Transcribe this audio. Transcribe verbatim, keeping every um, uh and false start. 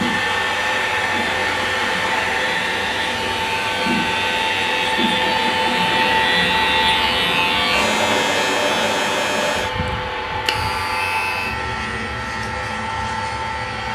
(no speech)